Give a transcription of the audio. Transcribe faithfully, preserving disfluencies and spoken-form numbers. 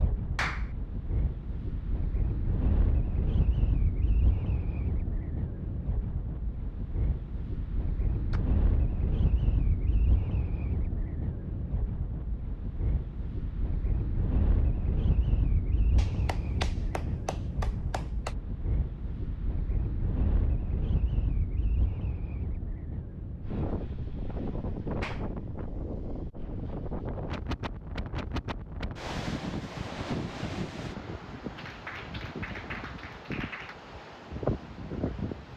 (no speech)